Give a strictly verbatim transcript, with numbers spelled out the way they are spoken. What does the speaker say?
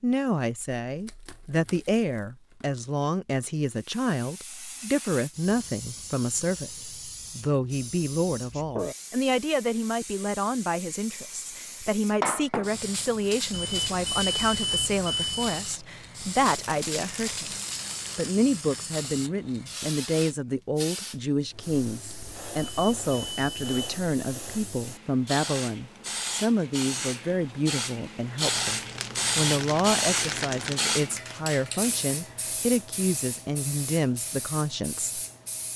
Now I say, that the heir, as long as he is a child, differeth nothing from a servant, though he be lord of all. And the idea that he might be led on by his interests, that he might seek a reconciliation with his wife on account of the sale of the forest, that idea hurt him. But many books had been written in the days of the old Jewish kings, and also after the return of the people from Babylon. Some of these were very beautiful and helpful. When the law exercises its higher function, it accuses and condemns the conscience.